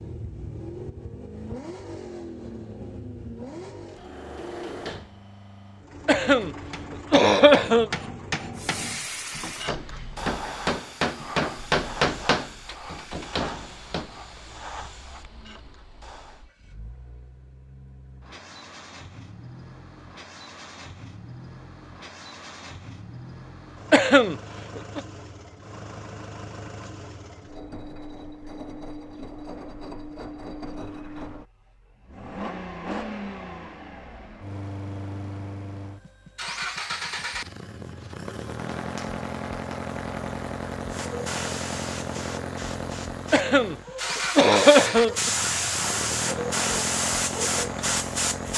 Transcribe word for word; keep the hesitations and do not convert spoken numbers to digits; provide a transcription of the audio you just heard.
(no speech)